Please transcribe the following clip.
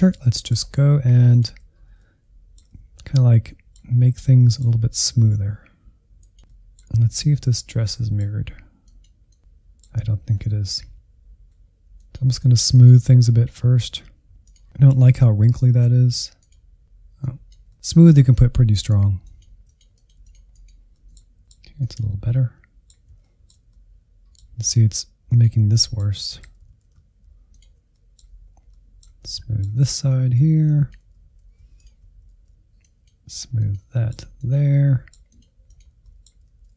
let's just go and kind of like make things a little bit smoother. And let's see if this dress is mirrored. I don't think it is. So I'm just going to smooth things a bit first. I don't like how wrinkly that is. Oh. Smooth you can put pretty strong. Okay, it's a little better. Let's see, it's making this worse. Smooth this side here. Smooth that there.